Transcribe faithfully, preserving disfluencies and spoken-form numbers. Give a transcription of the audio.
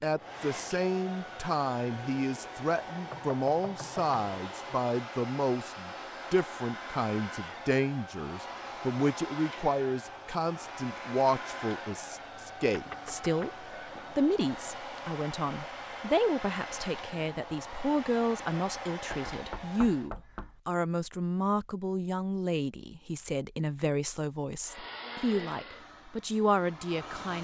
At the same time, he is threatened from all sides by the most different kinds of dangers from which it requires constant watchful escape. Still, the middies, I went on. They will perhaps take care that these poor girls are not ill-treated. You are a most remarkable young lady, he said in a very slow voice. If you like, but you are a dear, kind